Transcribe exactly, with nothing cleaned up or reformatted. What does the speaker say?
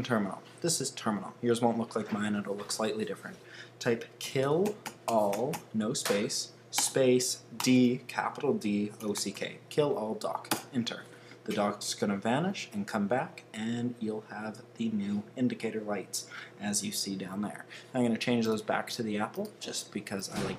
terminal. This is terminal. Yours won't look like mine, it'll look slightly different. Type kill all, no space, space D, capital D, O C K. Kill all doc. Enter. The doc's going to vanish and come back, and you'll have the new indicator lights as you see down there. I'm going to change those back to the apple just because I like